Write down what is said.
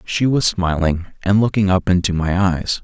She was smiling and looking up into my eyes.